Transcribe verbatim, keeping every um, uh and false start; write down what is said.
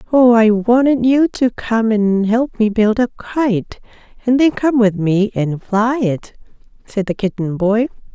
Oh, I wanted you to come and help me build a kite, and then come with me and fly it," said the kitten boy.